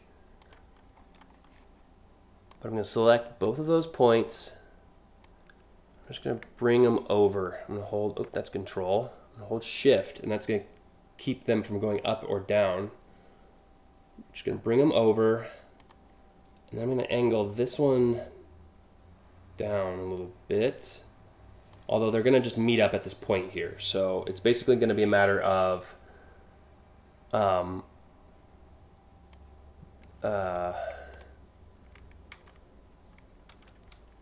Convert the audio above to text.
But I'm going to select both of those points. I'm just going to bring them over. I'm going to hold, oh, that's control. I'm going to hold shift, and that's going to keep them from going up or down. I'm just going to bring them over, and then I'm going to angle this one down a little bit. Although they're going to just meet up at this point here. So it's basically going to be a matter of